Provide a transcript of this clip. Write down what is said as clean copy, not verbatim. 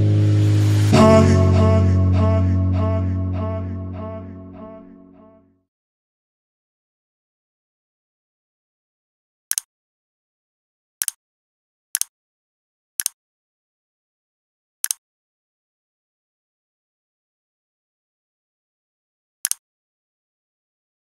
(no speech)